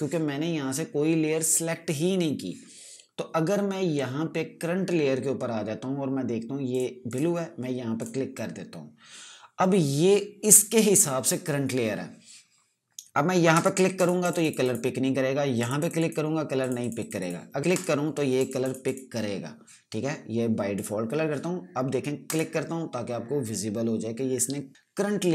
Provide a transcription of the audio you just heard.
क्योंकि मैंने यहाँ से कोई लेयर सेलेक्ट ही नहीं की। तो अगर मैं यहाँ पे करंट लेयर के ऊपर आ जाता हूँ और मैं देखता हूँ ये ब्लू है, मैं यहाँ पे क्लिक कर देता हूँ। अब ये इसके हिसाब से करंट लेयर है। अब मैं यहाँ पे क्लिक करूँगा तो ये कलर पिक नहीं करेगा, यहाँ पे क्लिक करूँगा कलर नहीं पिक करेगा, अब क्लिक करूँ तो ये कलर पिक करेगा। ठीक है, ये बाय डिफ़ॉल्ट कलर करता हूँ। अब देखें क्लिक करता हूँ ताकि आपको विजिबल हो जाए कि ये इसने करंट